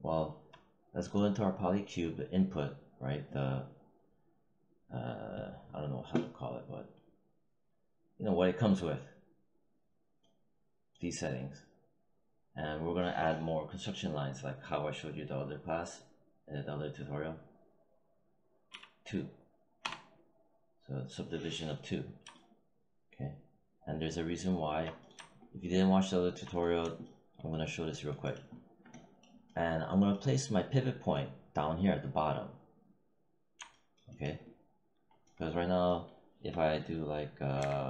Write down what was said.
Well, let's go into our Polycube input, right? The I don't know how to call it, but you know what it comes with, these settings. And we're going to add more construction lines like how I showed you the other class, the other tutorial. 2. So subdivision of 2. Okay. And there's a reason why. If you didn't watch the other tutorial, I'm going to show this real quick. And I'm going to place my pivot point down here at the bottom. Okay. Because right now, if I do like